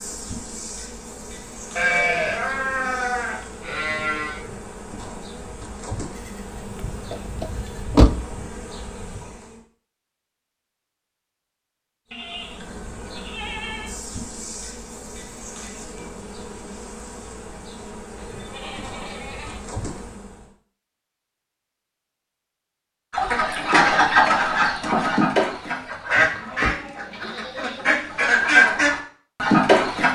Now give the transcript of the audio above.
(no speech)